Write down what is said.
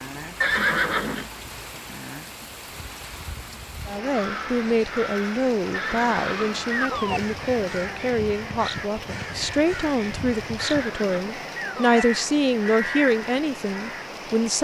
who made her a low bow when she met him in the corridor carrying hot water. Straight on through the conservatory, neither seeing nor hearing anything, when